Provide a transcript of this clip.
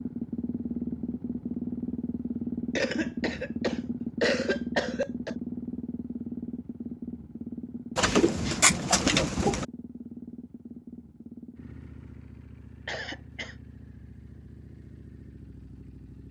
(no speech)